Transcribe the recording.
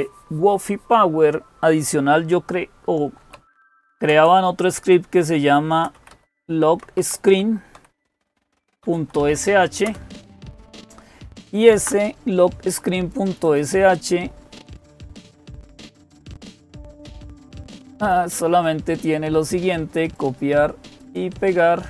Wofi Power adicional yo creaba en otro script que se llama lockscreen.sh, y ese lockscreen.sh solamente tiene lo siguiente: copiar y pegar